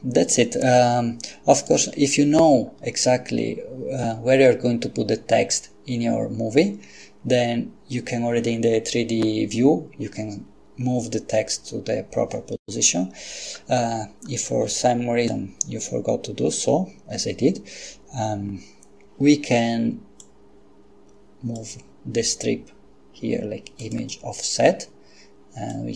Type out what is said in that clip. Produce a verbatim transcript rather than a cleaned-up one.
That's it. Um, of course, if you know exactly uh, where you're going to put the text in your movie, then you can already in the three D view, you can move the text to the proper position. Uh, if for some reason you forgot to do so, as I did, um, we can move the strip here like image offset, and we